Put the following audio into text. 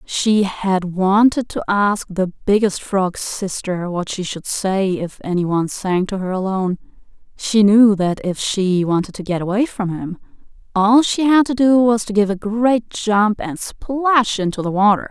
She had wanted to ask the biggest frog's sister what she should say if anyone sang to her alone. She knew that if she wanted to get away from him, all she had to do was to give a great jump and splash into the water.